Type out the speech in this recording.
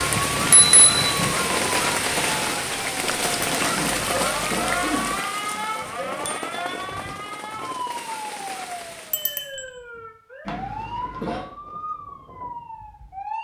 (no speech)